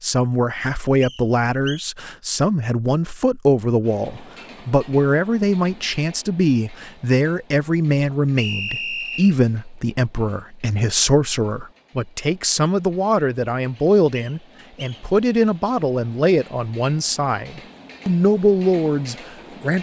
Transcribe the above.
Some were halfway up the ladders, some had 1 foot over the wall. But wherever they might chance to be, there every man remained, even the emperor and his sorcerer. But take some of the water that I am boiled in, and put it in a bottle and lay it on one side. Noble lords, grant